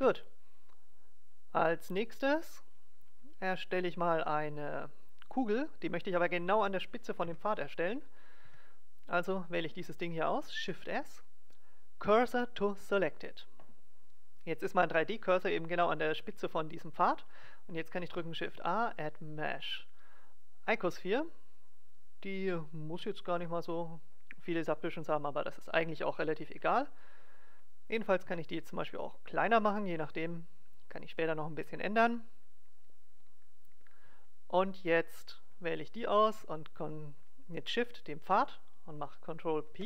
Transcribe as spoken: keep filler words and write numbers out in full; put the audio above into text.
Gut. Als nächstes erstelle ich mal eine Kugel, die möchte ich aber genau an der Spitze von dem Pfad erstellen. Also wähle ich dieses Ding hier aus, Shift S, Cursor to Selected. Jetzt ist mein drei D Cursor eben genau an der Spitze von diesem Pfad und jetzt kann ich drücken Shift A, Add Mesh. Icosphere, die muss jetzt gar nicht mal so viele Subdivisions haben, aber das ist eigentlich auch relativ egal. Jedenfalls kann ich die jetzt zum Beispiel auch kleiner machen, je nachdem kann ich später noch ein bisschen ändern. Und jetzt wähle ich die aus und kann mit Shift den Pfad und mache Control P.